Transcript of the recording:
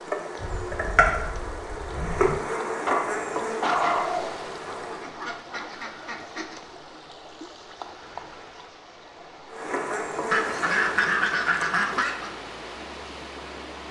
(no speech)